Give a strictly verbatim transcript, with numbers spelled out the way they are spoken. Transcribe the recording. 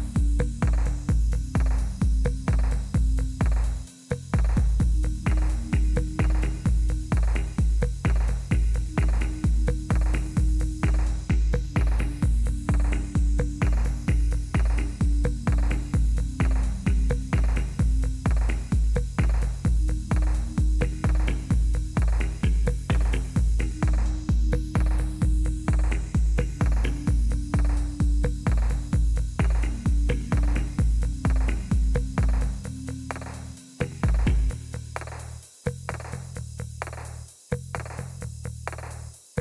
(no speech)